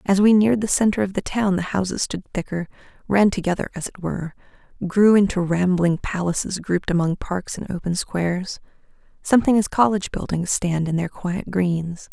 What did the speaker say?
As we neared the center of the town, the houses stood thicker, ran together, as it were, grew into rambling palaces grouped among parks and open squares, something as college buildings stand in their quiet greens.